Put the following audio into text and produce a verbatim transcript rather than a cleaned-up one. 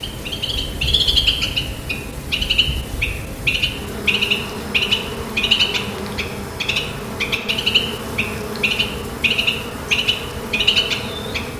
(no speech)